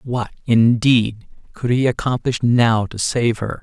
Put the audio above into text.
What, indeed, could he accomplish now to save her?